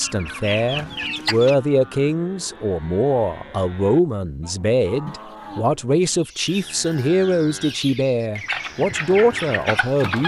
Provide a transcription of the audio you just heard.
just and fair? Worthier kings, or more a Roman's bed? What race of chiefs and heroes did she bear? What daughter of her beauty